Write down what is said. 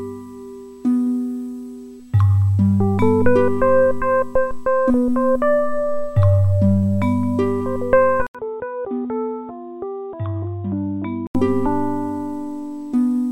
(no speech)